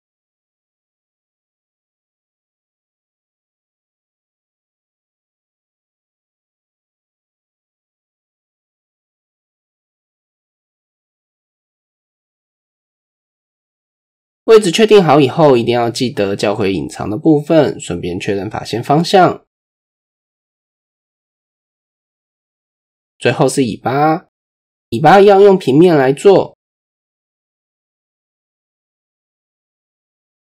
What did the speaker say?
位置确定好以后，一定要记得叫回隐藏的部分，顺便确认法线方向。最后是尾巴，尾巴一样用平面来做。